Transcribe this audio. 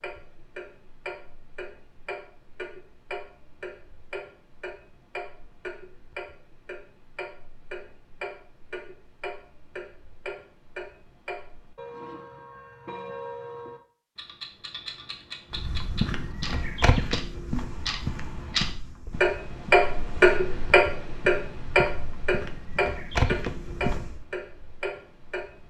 (no speech)